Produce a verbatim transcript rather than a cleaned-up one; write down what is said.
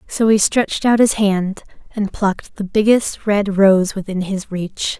So he stretched out his hand and plucked the biggest red rose within his reach.